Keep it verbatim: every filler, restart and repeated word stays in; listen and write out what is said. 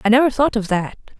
I never thought of that.